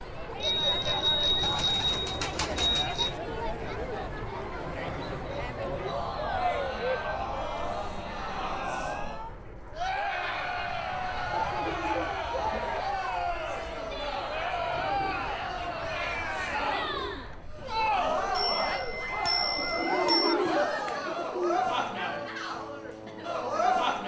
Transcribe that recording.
(no speech)